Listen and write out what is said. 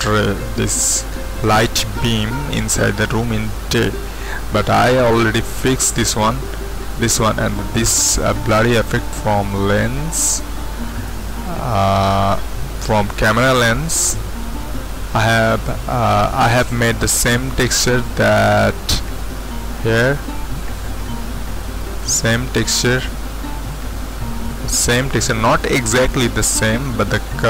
this light beam inside the room in day, but I already fixed this one, and this blurry effect from lens, from camera lens. I have made the same texture that here, same texture, not exactly the same, but the